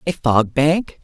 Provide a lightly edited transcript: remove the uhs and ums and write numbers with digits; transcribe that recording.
A fog bank?